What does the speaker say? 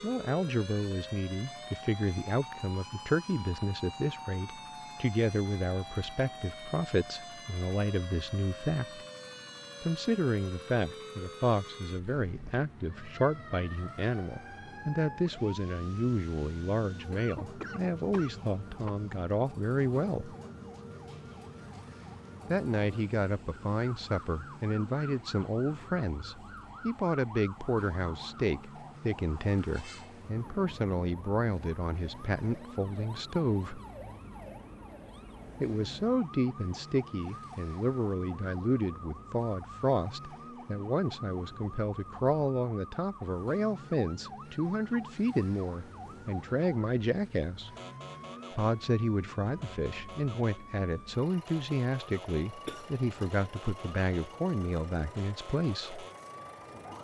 Well, algebra was needed to figure the outcome of the turkey business at this rate, together with our prospective profits in the light of this new fact. Considering the fact that a fox is a very active, sharp-biting animal, and that this was an unusually large male, I have always thought Tom got off very well. That night he got up a fine supper and invited some old friends. He bought a big porterhouse steak, thick and tender, and personally broiled it on his patent folding stove. It was so deep and sticky and liberally diluted with thawed frost that once I was compelled to crawl along the top of a rail fence 200 feet and more and drag my jackass. Todd said he would fry the fish and went at it so enthusiastically that he forgot to put the bag of cornmeal back in its place.